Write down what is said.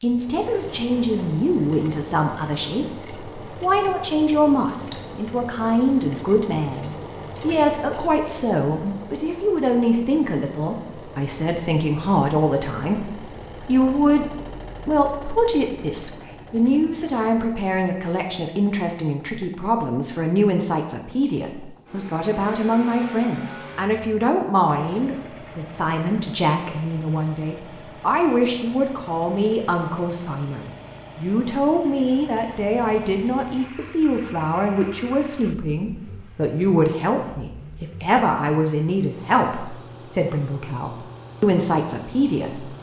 Instead of changing you into some other shape, why not change your master into a kind and good man? Yes, quite so, but if you would only think a little, I said thinking hard all the time, you would, well, put it this way. The news that I am preparing a collection of interesting and tricky problems for a new encyclopedia was got about among my friends. And if you don't mind, said Simon to Jack and Nina one day, I wish you would call me Uncle Simon. You told me that day I did not eat the field flower in which you were sleeping, that you would help me if ever I was in need of help, said Brindle Cow. New encyclopedia